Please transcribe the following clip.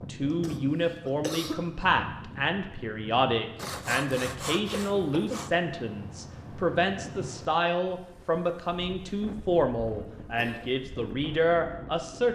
2 uniformly compact and periodic, and an occasional loose sentence prevents the style from becoming too formal and gives the reader a certain